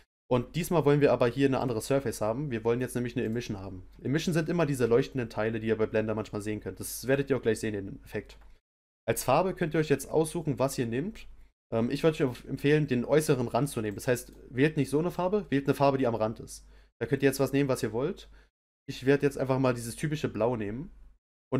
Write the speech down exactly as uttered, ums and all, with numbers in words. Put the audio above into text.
Und diesmal wollen wir aber hier eine andere Surface haben. Wir wollen jetzt nämlich eine Emission haben. Emission sind immer diese leuchtenden Teile, die ihr bei Blender manchmal sehen könnt. Das werdet ihr auch gleich sehen, den Effekt. Als Farbe könnt ihr euch jetzt aussuchen, was ihr nehmt. Ähm, ich würde euch empfehlen, den äußeren Rand zu nehmen. Das heißt, wählt nicht so eine Farbe, wählt eine Farbe, die am Rand ist. Da könnt ihr jetzt was nehmen, was ihr wollt. Ich werde jetzt einfach mal dieses typische Blau nehmen. Und